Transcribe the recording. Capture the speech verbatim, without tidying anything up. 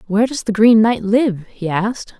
"Where does the Green Knight live?" he asked.